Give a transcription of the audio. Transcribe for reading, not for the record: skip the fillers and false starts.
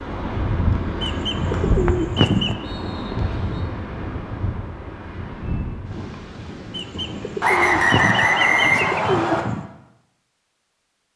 (no speech)